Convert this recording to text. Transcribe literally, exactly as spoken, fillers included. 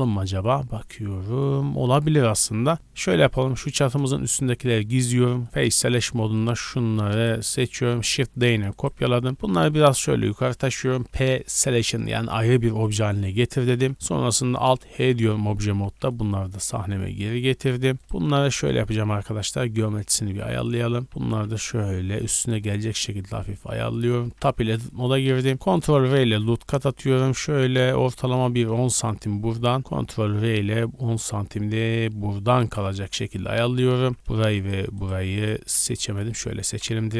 mı acaba? Bakıyorum. Olabilir aslında. Şöyle yapalım. Şu çatımızın üstündekileri gizliyorum. Face Slash modunda şunları seçiyorum. Shift D'ine kopyaladım. Bunları biraz şöyle yukarı taşıyorum. P Selection yani ayrı bir obje haline getir dedim. Sonrasında Alt H diyorum obje modda. Bunları da sahneme geri getirdim. Bunları şöyle yapacağım arkadaşlar. Geometrisini bir ayarlayalım. Bunları da şöyle üstüne gelecek şekilde hafif ayarlıyorum. Tab ile moda girdim. Ctrl V ile loot cut atıyorum. Şöyle ortalama bir on santim buradan. Ctrl V ile on santimde buradan kalacak şekilde ayarlıyorum. Burayı ve burayı seçemedim. Şöyle seçelim diye.